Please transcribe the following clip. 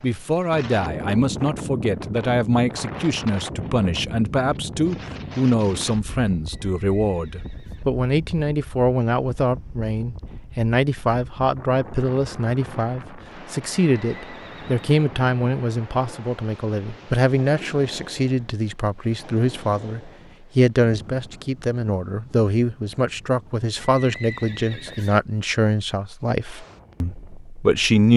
Before I die, I must not forget that I have my executioners to punish, and perhaps too, who knows, some friends to reward. But when 1894 went out without rain, and 95, hot, dry, pitiless 95, succeeded it, there came a time when it was impossible to make a living. But having naturally succeeded to these properties through his father, he had done his best to keep them in order, though he was much struck with his father's negligence in not insuring South's life. But she knew